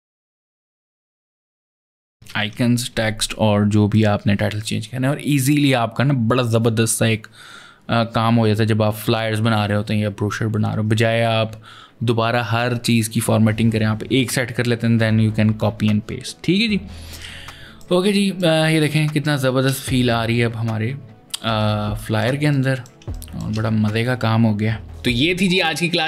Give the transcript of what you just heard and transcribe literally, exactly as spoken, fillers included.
Icons, text और जो भी आपने टाइटल चेंज करना है, और इजीली आपका ना बड़ा ज़बरदस्त सा एक आ, काम हो जाता है जब आप फ्लायर्स बना रहे होते हैं या ब्रोशर बना रहे हो। बजाय आप दोबारा हर चीज़ की फॉर्मेटिंग करें, आप एक सेट कर लेते हैं, then you can copy and paste. ठीक है जी, ओके जी। आ, ये देखें कितना ज़बरदस्त फील आ रही है अब हमारे फ्लायर के अंदर, और बड़ा मज़े का काम हो गया। तो ये थी जी आज की क्लास।